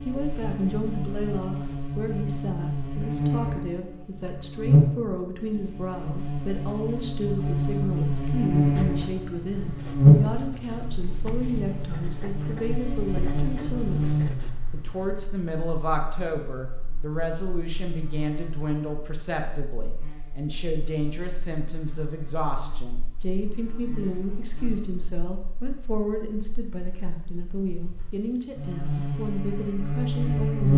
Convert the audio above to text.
He went back and joined the Blaylocks, where he sat, less talkative, with that straight furrow between his brows that always stood as a signal of schemes unshaped within. Yachting caps and flowing neckties that pervaded the Lenten sermons. But towards the middle of October, the resolution began to dwindle perceptibly and showed dangerous symptoms of exhaustion. J. Pinkney Bloom excused himself, went forward and stood by the captain at the wheel, beginning to end one vivid impression over